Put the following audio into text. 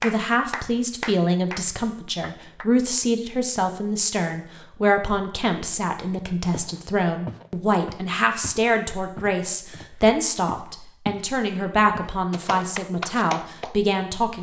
With a half pleased feeling of discomfiture Ruth seated herself in the stern, whereupon Kemp sat in the contested throne. White, and half stared toward Grace, then stopped, and turning her back upon the Phi Sigma Tau, began talking